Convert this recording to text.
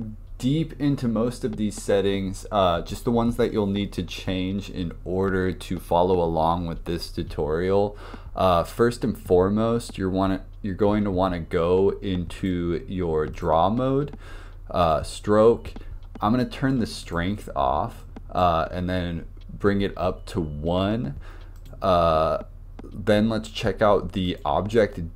deep into most of these settings, just the ones that you'll need to change in order to follow along with this tutorial. First and foremost, you're going to want to go into your draw mode, stroke. I'm going to turn the strength off and then bring it up to 1. Then let's check out the object